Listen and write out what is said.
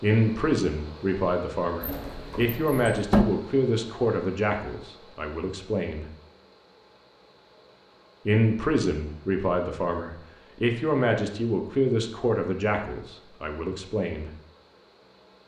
"In prison," replied the farmer. "If your majesty will clear this court of the jackals, I will explain." "In prison," replied the farmer. "If your majesty will clear this court of the jackals, I will explain."